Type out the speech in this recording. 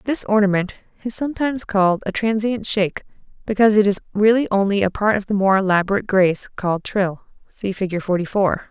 This ornament is sometimes called a transient shake because it is really only a part of the more elaborate grace called trill. See figure 44.